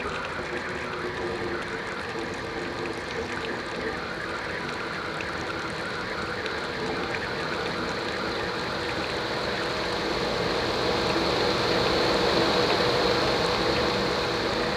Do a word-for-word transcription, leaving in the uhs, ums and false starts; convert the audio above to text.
(no speech)